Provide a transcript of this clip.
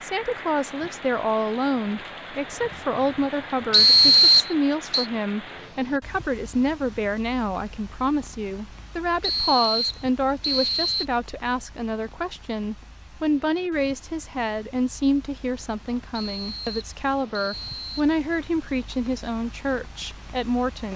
Santa Claus lives there all alone, except for Old Mother Hubbard, who cooks the meals for him, and her cupboard is never bare now, I can promise you. The rabbit paused, and Dorothy was just about to ask another question, when Bunny raised his head and seemed to hear something coming of its caliber, when I heard him preach in his own church at Morton.